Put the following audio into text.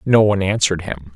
No one answered him.